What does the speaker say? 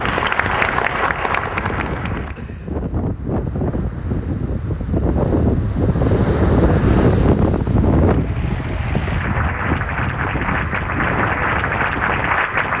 (no speech)